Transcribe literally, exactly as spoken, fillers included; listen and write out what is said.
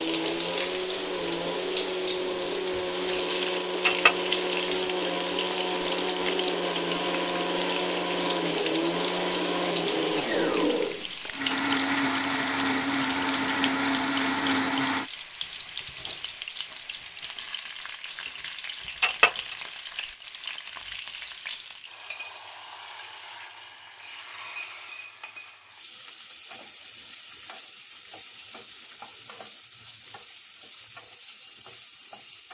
(no speech)